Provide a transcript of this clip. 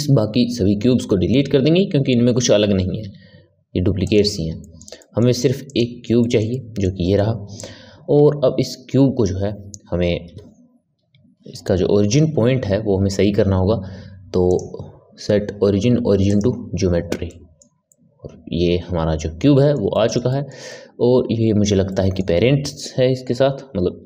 बाकी सभी क्यूब्स को डिलीट कर देंगे क्योंकि इनमें कुछ अलग नहीं है, ये डुप्लीकेट्स ही हैं। हमें सिर्फ एक क्यूब चाहिए जो कि ये रहा, और अब इस क्यूब को जो है हमें इसका जो ओरिजिन पॉइंट है वो हमें सही करना होगा। तो सेट ओरिजिन टू ज्योमेट्री, और ये हमारा जो क्यूब है वो आ चुका है, और ये मुझे लगता है कि पेरेंट्स है इसके साथ, मतलब